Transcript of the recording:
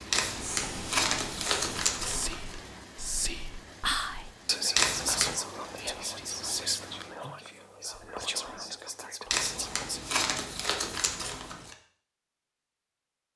(no speech)